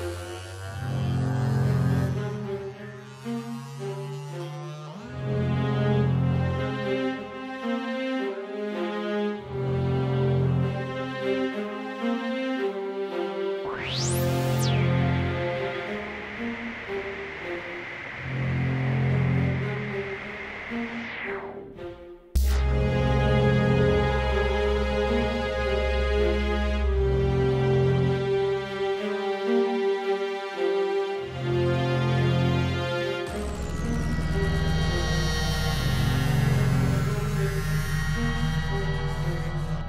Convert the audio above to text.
(no speech)